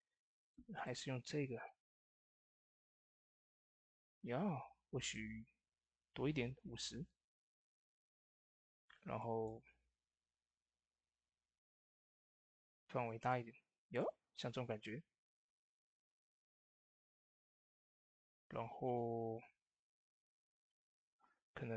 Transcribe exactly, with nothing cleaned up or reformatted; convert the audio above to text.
还是用这个？要或许多一点，五十。然后范围大一点，哟，像这种感觉。然后可能